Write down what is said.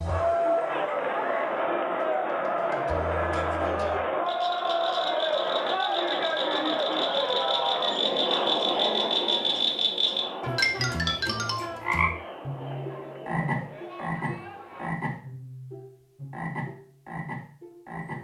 (no speech)